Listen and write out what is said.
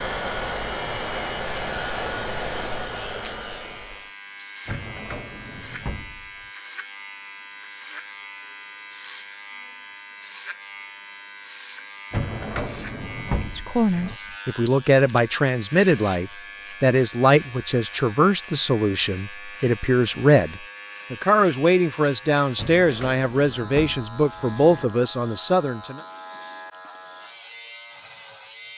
Corners. If we look at it by transmitted light, that is light which has traversed the solution, it appears red. The car is waiting for us downstairs, and I have reservations booked for both of us on the Southern tonight.